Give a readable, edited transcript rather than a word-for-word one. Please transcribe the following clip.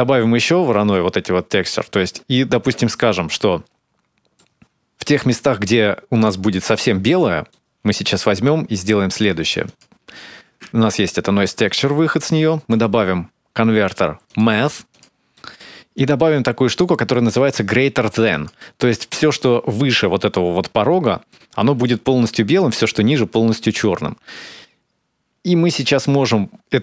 добавим еще вороной вот эти вот текстур, то есть, и, допустим, скажем, что в тех местах, где у нас будет совсем белое, мы сейчас возьмем и сделаем следующее. У нас есть это Noise Texture, выход с нее, мы добавим конвертер Math, и добавим такую штуку, которая называется Greater Than. То есть все, что выше вот этого вот порога, оно будет полностью белым, все, что ниже, полностью черным. И мы сейчас можем